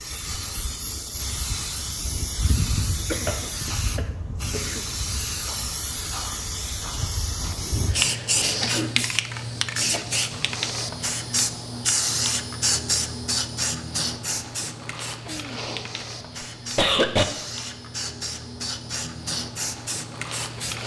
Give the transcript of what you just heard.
(no speech)